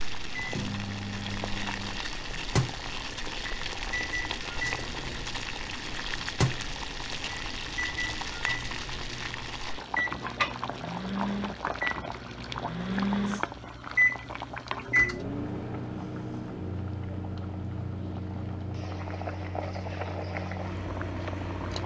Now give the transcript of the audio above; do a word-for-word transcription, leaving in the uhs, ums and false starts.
(no speech)